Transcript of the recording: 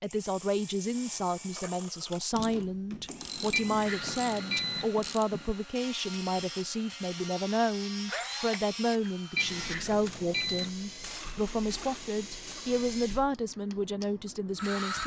At this outrageous insult Mr. Menzies was silent. What he might have said, or what further provocation he might have received may be never known, for at that moment the Chief himself walked in. But from his pocket, "Here is an advertisement which I noticed in this morning's